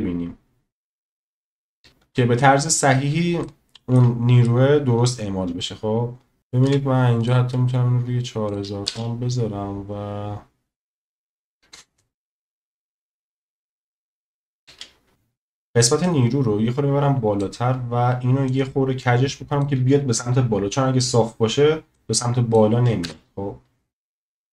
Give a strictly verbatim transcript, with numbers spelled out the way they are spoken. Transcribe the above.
ببینیم که به طرز صحیحی اون نیروه درست اعمال بشه. خب ببینید من اینجا حتی میتونم روی چهار هزار تومان بذارم و قسمت نیرو رو یه خورده ببرم بالاتر و اینو یه خورده کجش بکنم که بیاد به سمت بالا، چون اگه صاف باشه به سمت بالا نمیاد. خب